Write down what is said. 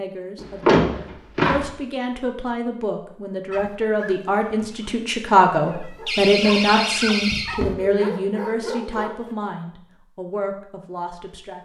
Eggers of Denver first began to apply the book when the director of the Art Institute Chicago, that it may not seem to the merely university type of mind a work of lost abstraction.